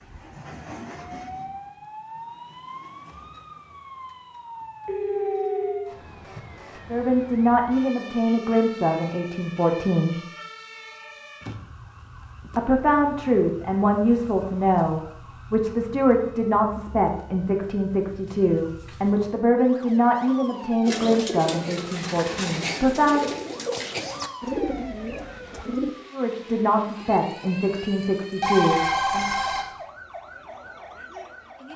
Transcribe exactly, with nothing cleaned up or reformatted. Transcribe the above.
Servants did not even obtain a glimpse of in eighteen fourteen. A profound truth, and one useful to know, which the Stuarts did not suspect in sixteen sixty-two, and which the Bourbons did not even obtain a glimpse of in eighteen fourteen. Profound Stuarts did not suspect in sixteen sixty-two.